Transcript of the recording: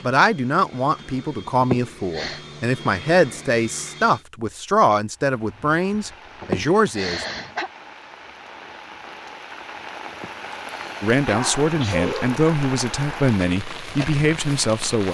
But I do not want people to call me a fool. And if my head stays stuffed with straw instead of with brains, as yours is, ran down sword in hand, and though he was attacked by many, he behaved himself so well